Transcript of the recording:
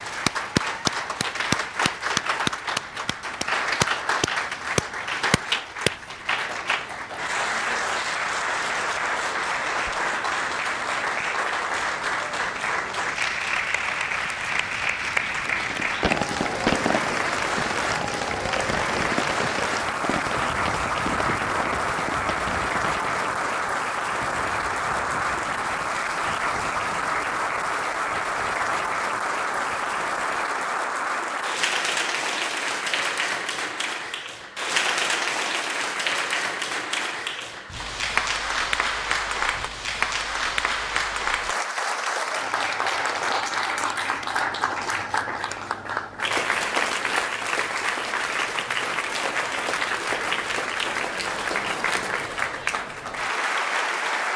(no speech)